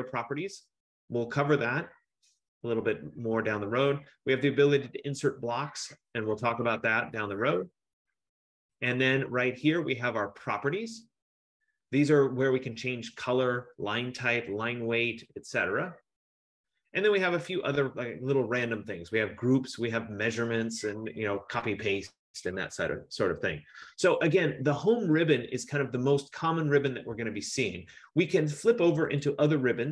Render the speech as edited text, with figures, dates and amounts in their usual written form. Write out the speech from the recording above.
properties. We'll cover that a little bit more down the road. We have the ability to insert blocks, and we'll talk about that down the road. And then right here, we have our properties. These are where we can change color, line type, line weight, etc. And then we have a few other little random things. We have groups, we have measurements, and copy paste and that sort of thing. So again, the home ribbon is kind of the most common ribbon that we're going to be seeing. We can flip over into other ribbons